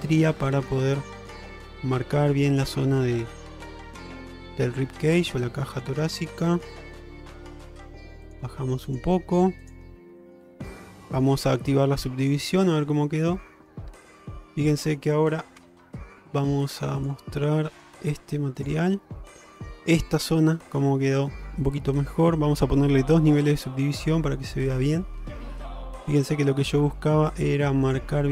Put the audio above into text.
maestría para poder marcar bien la zona del ribcage o la caja torácica. Bajamos un poco. Vamos a activar la subdivisión a ver cómo quedó. Fíjense que ahora vamos a mostrar este material. Esta zona como quedó un poquito mejor. Vamos a ponerle 2 niveles de subdivisión para que se vea bien. Fíjense que lo que yo buscaba era marcar